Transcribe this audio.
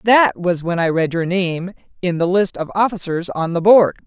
That was when I read your name in the list of officers on the board.